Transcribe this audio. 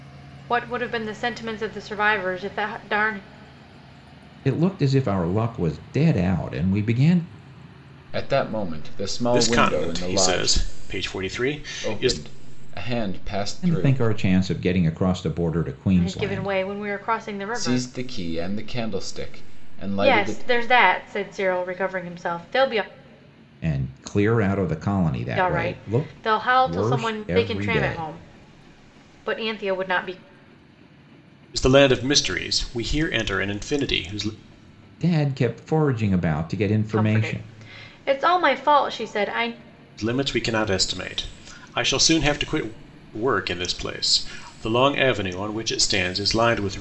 What would have been the sentiments of the survivors if that darn... It looked as if our luck was dead out, and we began... At that moment, the small window in the lodge... He says, page 43, opened. A hand passed through. I think our chance of getting across the border to Queensland... had given way when we were crossing the river. Seized the key and the candlestick, and lighted Yes, there's that, said Cyril, recovering himself. They'll be... And clear out of the colony that way. All right. Look, they'll howl till someone they can tram at home. But Anthea would not be... It's the land of mysteries. We here enter an infinity whose... Dad kept foraging about to get information. It's all my fault, she said. Limits we cannot estimate. I shall soon have to quit work in this place. The long avenue on which it stands is lined with